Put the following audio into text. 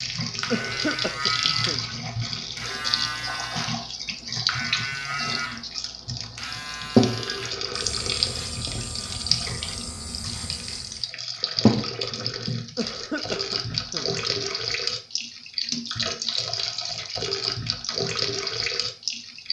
(no speech)